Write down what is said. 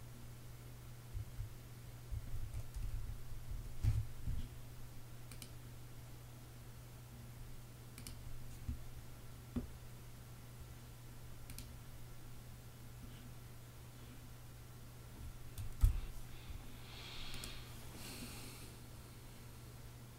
(no speech)